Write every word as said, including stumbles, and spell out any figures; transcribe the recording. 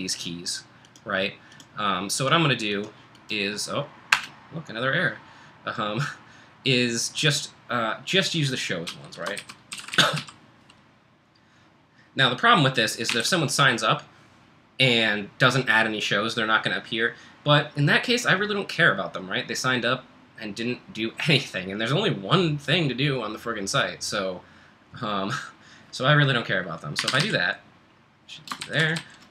these keys, right? Um, so what I'm going to do is, oh, look, another error, um, is just uh, just use the shows ones, right? Now the problem with this is that if someone signs up and doesn't add any shows, they're not going to appear. But in that case, I really don't care about them, right? They signed up and didn't do anything, and there's only one thing to do on the friggin' site, so um, so I really don't care about them. So if I do that, should be there,